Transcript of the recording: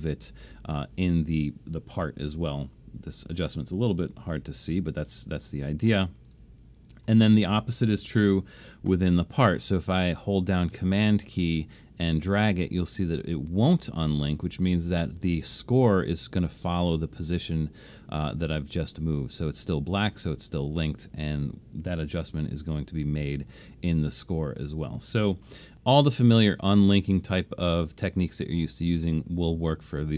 it in the part as well. This adjustment's a little bit hard to see, but that's the idea. And then the opposite is true within the part. So if I hold down Command key and drag it, you'll see that it won't unlink, which means that the score is going to follow the position that I've just moved. So it's still black, so it's still linked, and that adjustment is going to be made in the score as well. So all the familiar unlinking type of techniques that you're used to using will work for these